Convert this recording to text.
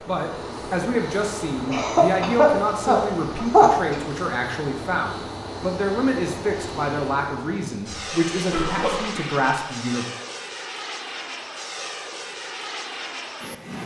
But, as we have just seen, the ideal cannot simply repeat the traits which are actually found, but their limit is fixed by their lack of reason, which is a capacity to grasp the universe.